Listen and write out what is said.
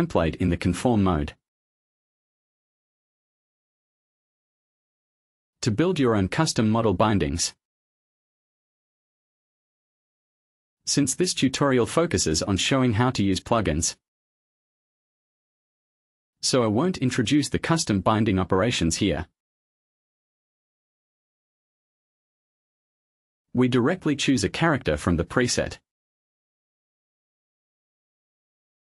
template in the conform mode. To build your own custom model bindings. Since this tutorial focuses on showing how to use plugins, so I won't introduce the custom binding operations here. We directly choose a character from the preset.